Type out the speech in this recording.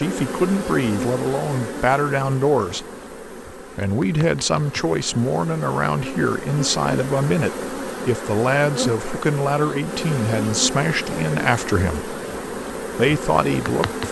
He couldn't breathe, let alone batter down doors. And we'd had some choice mornin' around here inside of a minute if the lads of Hook and Ladder 18 hadn't smashed in after him. They thought he'd looked